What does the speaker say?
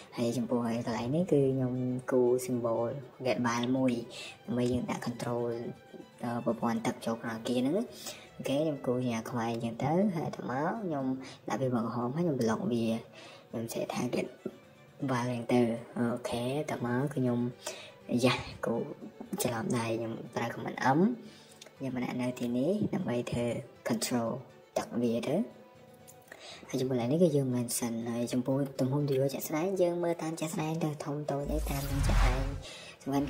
hay trong bộ hay lại này cứ nhom cu symbol get bài mùi mới dừng đã control bộ phận tập chụp nào kia nữa cái trong cu nhà không ai dừng tới hay thầm máu nhom đã bị bận hòm hết nhom bị lộn bìa nhom sẽ thay get và liền từ ok thầm máu cứ nhom dạ cụ sẽ làm này nhom ta không mình ấm nhưng mà nơi thì ní nằm bây thơ control đặc biệt đó chúng mình lại cái dương mình sành này trong buổi tụi hôm đi chạy xe dương mơ tan chạy xe thông tôi để tan chạy xong anh